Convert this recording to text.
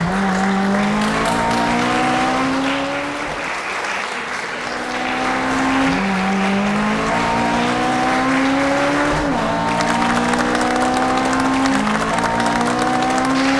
(no speech)